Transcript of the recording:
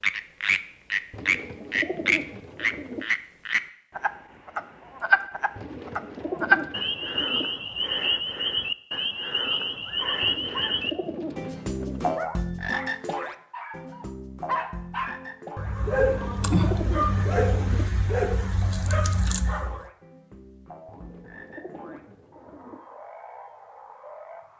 (no speech)